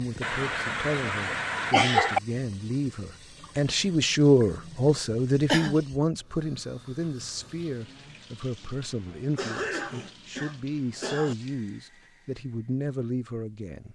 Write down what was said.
with the purpose of telling her that he must again leave her. And she was sure, also, that if he would once put himself within the sphere of her personal influence, it should be so used that he would never leave her again.